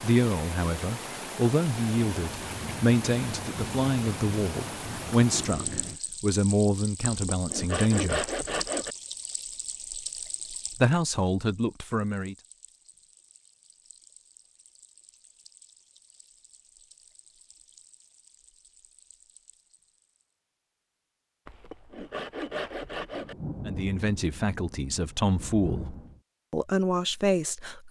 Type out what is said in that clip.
The Earl, however, although he yielded, maintained that the flying of the wall, when struck, was a more than counterbalancing danger. The household had looked for a merry and the inventive faculties of Tom Fool. Unwashed face,